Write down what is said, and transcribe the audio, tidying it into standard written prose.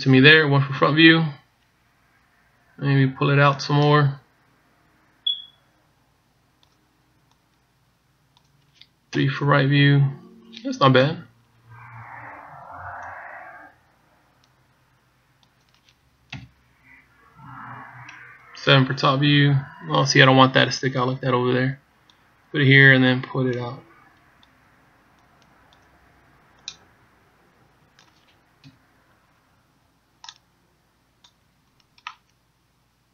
to me there, one for front view. Maybe pull it out some more. 3 for right view. That's not bad. Seven for top view. Oh, see, I don't want that to stick out like that over there. Put it here and then put it out.